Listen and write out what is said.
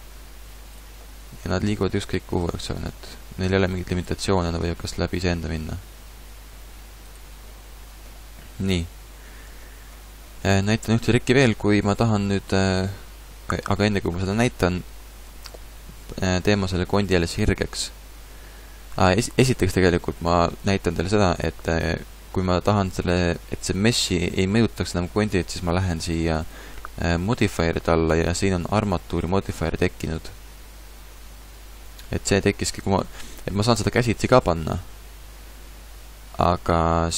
ja nad liiguvad ükskõik kuhu, eks ole, et neil ei ole mingit limitatsioone, nad võivad kas läbi iseenda minna. Nii. Näitan ühte trikki veel, kui ma tahan nüüd, aga enne kui ma seda näitan, teema selle kondi jälle sirgeks. Esiteks tegelikult ma näitan teile seda, et kui ma tahan et see meshi ei mõjutaks enam kondit, siis ma lähen siia modifierid alla ja siin on armatuuri modifier tekkinud. Et see tekkiski, et ma saan seda käsitsi ka panna. Aga